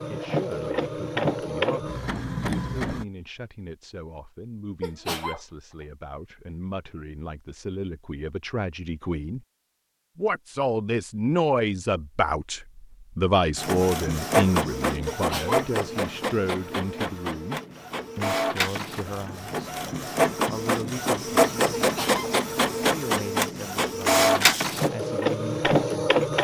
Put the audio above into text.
Opening and shutting it so often, moving so restlessly about, and muttering like the soliloquy of a tragedy queen. "What's all this noise about?" the Vice-Warden angrily inquired as he strode into the room. Miss Ward to her eyes. A little weaker.